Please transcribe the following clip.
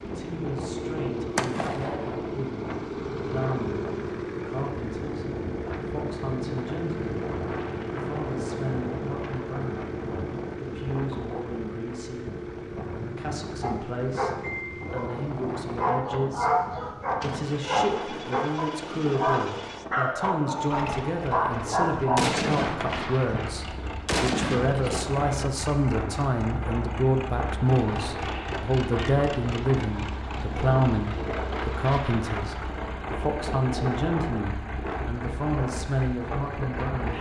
Continuing straight landlord, carpenters, fox hunting gentlemen, the farmers smell of rotten brown, the pews warm and greasy, the cassocks in place, and the hymnbooks on the edges. It is a ship with all its crew aboard, their tongues joined together in syllabing sharp-cut words, which forever slice asunder time and the broad-backed moors, hold the dead and the living, the ploughmen, the carpenters, the fox-hunting gentlemen, and the farmers smelling of mutton brown.